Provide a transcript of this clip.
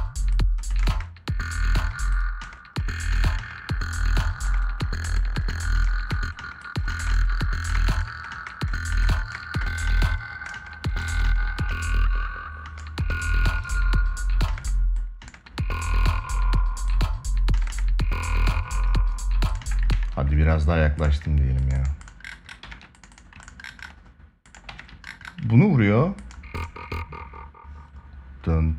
Hadi biraz daha yaklaştım diyelim ya. Bunu vuruyor. Dın